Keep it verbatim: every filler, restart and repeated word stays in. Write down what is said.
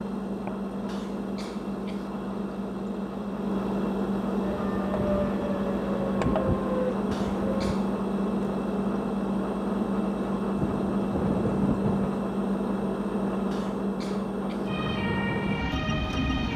(no speech)